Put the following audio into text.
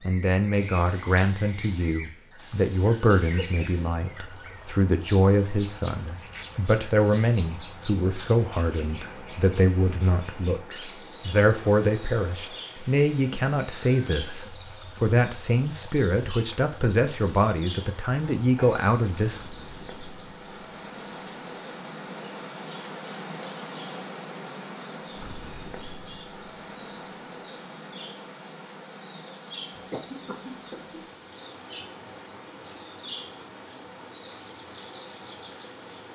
And then may God grant unto you that your burdens may be light, through the joy of his Son. But there were many who were so hardened that they would not look. Therefore they perished. Nay, ye cannot say this, for that same Spirit which doth possess your bodies at the time that ye go out of this